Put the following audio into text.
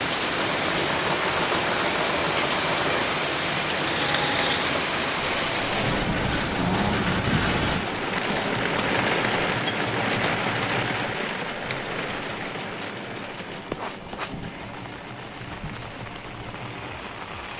(no speech)